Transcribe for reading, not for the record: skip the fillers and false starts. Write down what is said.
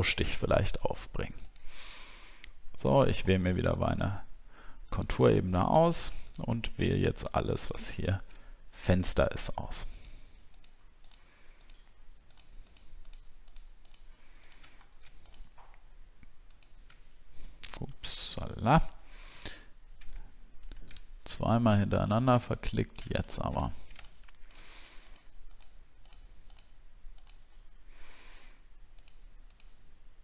Stich vielleicht aufbringen. So, ich wähle mir wieder meine Konturebene aus und wähle jetzt alles, was hier Fenster ist, aus. Upsala. Zweimal hintereinander verklickt, jetzt aber.